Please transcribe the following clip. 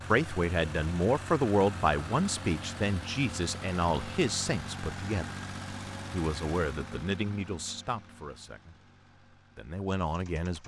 Braithwaite had done more for the world by one speech than Jesus and all his saints put together. He was aware that the knitting needles stopped for a second. Then they went on again as